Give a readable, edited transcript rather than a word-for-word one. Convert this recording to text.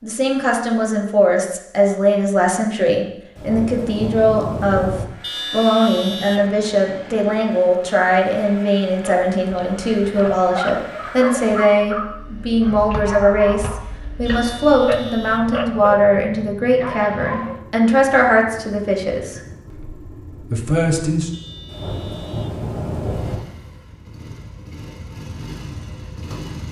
The same custom was enforced as late as last century in the Cathedral of Bologna, and the Bishop de Langle tried in vain in 1722 to abolish it. Then say they, being molders of a race, we must float the mountain's water into the great cavern, and trust our hearts to the fishes. The first